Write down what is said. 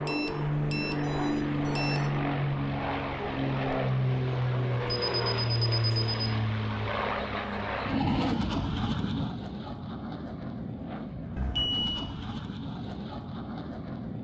(no speech)